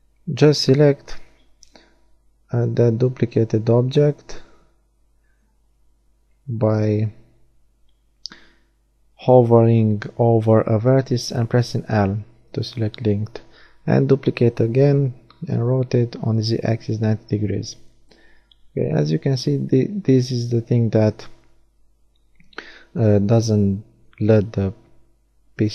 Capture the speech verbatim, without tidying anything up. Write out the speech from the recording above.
just select uh, that duplicated object by hovering over a vertex and pressing L to select linked, and duplicate again and rotate on the z-axis ninety degrees. Okay, as you can see, the, this is the thing that uh, doesn't let the